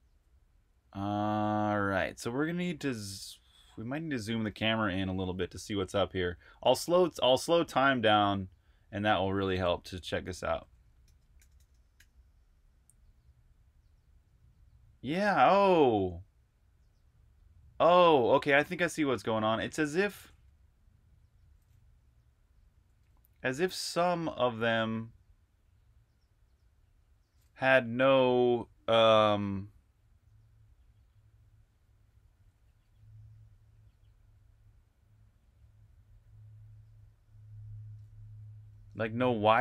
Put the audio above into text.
Alright, so we're gonna need to we might need to zoom the camera in a little bit to see what's up here. I'll slow time down, and that will really help to check this out. Yeah, oh, okay, I think I see what's going on. It's as if some of them had no like no wire.